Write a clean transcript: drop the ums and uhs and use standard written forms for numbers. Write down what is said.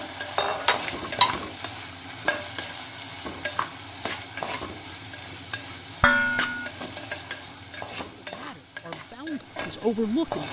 Our balance is overlooking